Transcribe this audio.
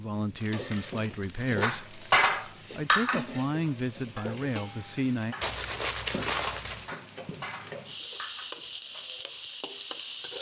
volunteers some slight repairs, I take a flying visit by rail to see night.